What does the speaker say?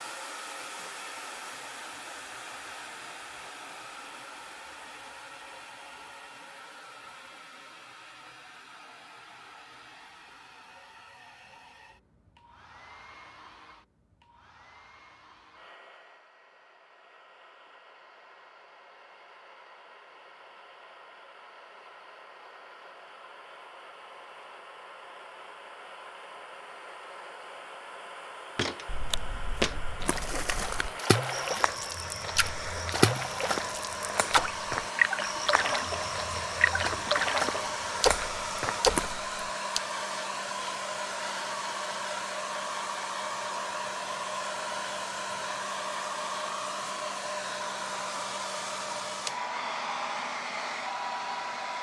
(no speech)